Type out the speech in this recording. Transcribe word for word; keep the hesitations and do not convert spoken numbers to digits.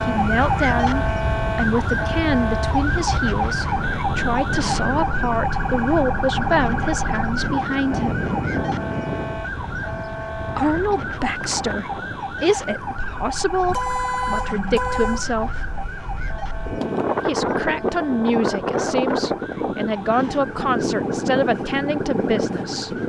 He knelt down and with the can between his heels, tried to saw apart the rope which bound his hands behind him. "Arnold Baxter! Is it possible?" muttered Dick to himself. He's cracked on music, it seems, and had gone to a concert instead of attending to business.